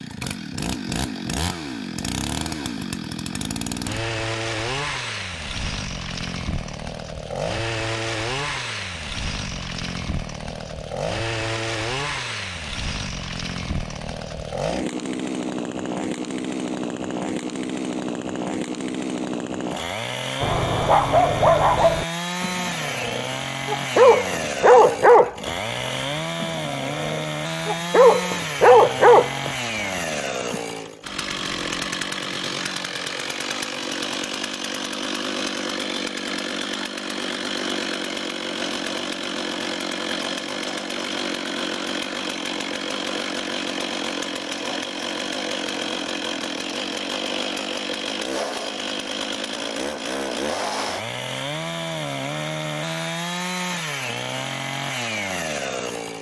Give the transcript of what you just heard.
(no speech)